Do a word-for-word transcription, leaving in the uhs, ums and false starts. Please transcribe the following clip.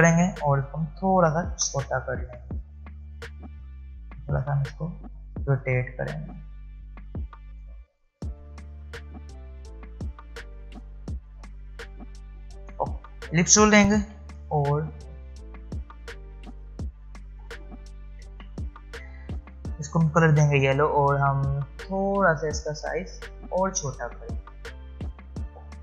करेंगे और इसको हम थोड़ा सा छोटा कर लेंगे, थोड़ा सा हम इसको रोटेट करेंगे। एलिप्स टूल लेंगे और इसको हम कलर देंगे येलो और हम थोड़ा सा इसका साइज और छोटा करेंगे।